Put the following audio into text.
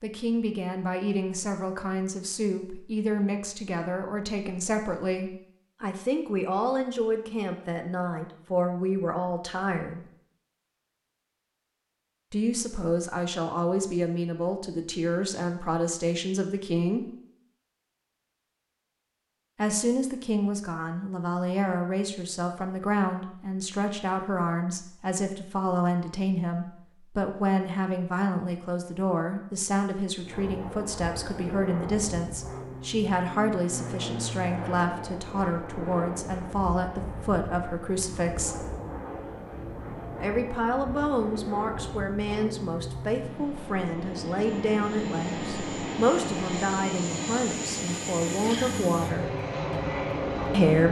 The king began by eating several kinds of soup, either mixed together or taken separately. I think we all enjoyed camp that night, for we were all tired. Do you suppose I shall always be amenable to the tears and protestations of the king? As soon as the king was gone, La Valliere raised herself from the ground and stretched out her arms as if to follow and detain him. But when, having violently closed the door, the sound of his retreating footsteps could be heard in the distance, she had hardly sufficient strength left to totter towards and fall at the foot of her crucifix. Every pile of bones marks where man's most faithful friend has laid down at last. Most of them died in the furnace and for want of water. Hair